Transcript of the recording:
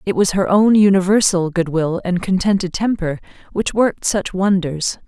It was her own universal goodwill and contented temper which worked such wonders.